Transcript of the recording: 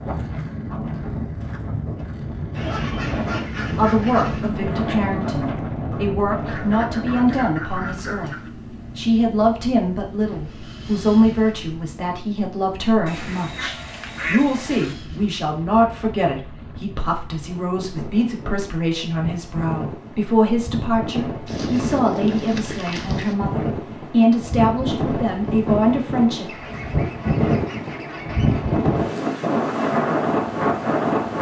Of the work of Victor Carrington, a work not to be undone upon this earth. She had loved him but little, whose only virtue was that he had loved her much. You will see, we shall not forget it. He puffed as he rose with beads of perspiration on his brow. Before his departure, he saw Lady Eversley and her mother, and established with them a bond of friendship.